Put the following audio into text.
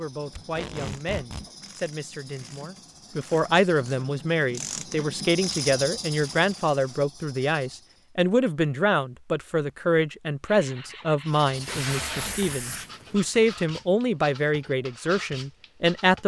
were both quite young men, said Mr. Dinsmore. Before either of them was married, they were skating together, and your grandfather broke through the ice, and would have been drowned but for the courage and presence of mind of Mr. Stevens, who saved him only by very great exertion, and at the